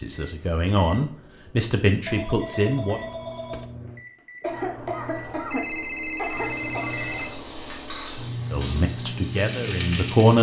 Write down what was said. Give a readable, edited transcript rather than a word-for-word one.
that are going on. Mr. Bintry puts in what... Those mixed together in the corner